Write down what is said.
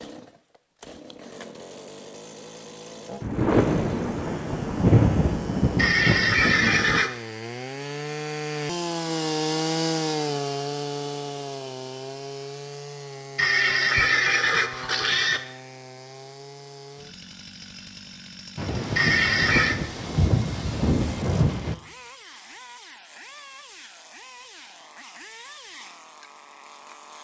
(no speech)